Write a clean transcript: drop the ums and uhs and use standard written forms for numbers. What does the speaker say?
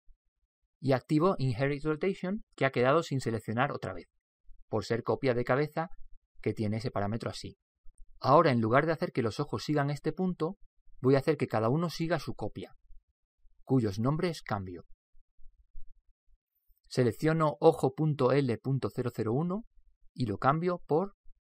Y activo Inherit Rotation, que ha quedado sin seleccionar otra vez, por ser copia de cabeza que tiene ese parámetro así. Ahora, en lugar de hacer que los ojos sigan este punto, voy a hacer que cada uno siga su copia, cuyos nombres cambio. Selecciono ojo.l.001 y lo cambio por